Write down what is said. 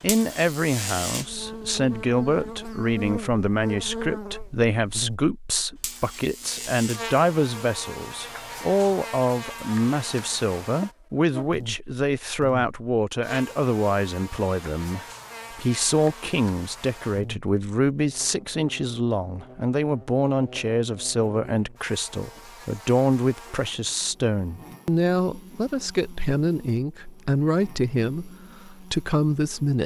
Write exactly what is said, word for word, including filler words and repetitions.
In every house, said Gilbert, reading from the manuscript, they have scoops, buckets, and divers vessels, all of massive silver, with which they throw out water and otherwise employ them. He saw kings decorated with rubies six inches long, and they were borne on chairs of silver and crystal, adorned with precious stone. Now let us get pen and ink and write to him to come this minute.